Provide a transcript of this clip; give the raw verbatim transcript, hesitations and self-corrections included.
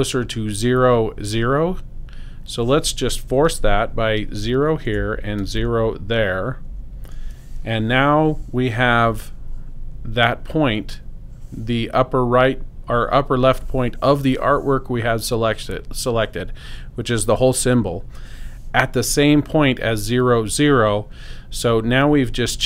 closer to zero, zero. So let's just force that by zero here and zero there. And now we have that point, the upper right or upper left point of the artwork we have selected, selected, which is the whole symbol, at the same point as zero, zero. So now we've just